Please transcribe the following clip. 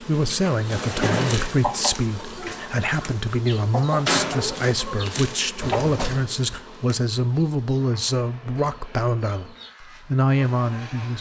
We were sailing at the time with great speed, and happened to be near a monstrous iceberg which, to all appearances, was as immovable as a rock-bound island. "And I am on it," he whispered.